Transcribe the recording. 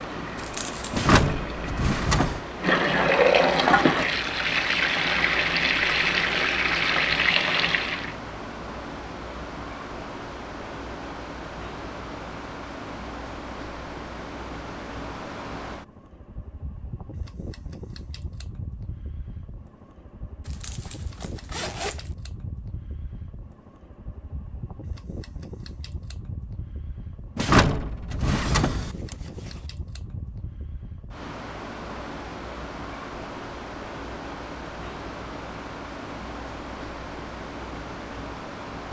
(no speech)